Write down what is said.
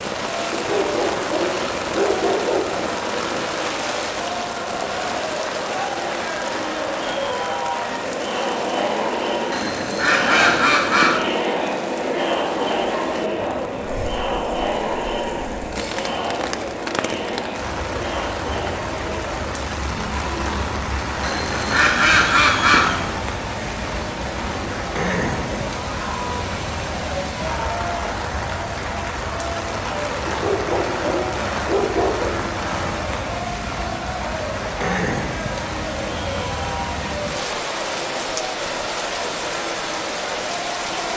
(no speech)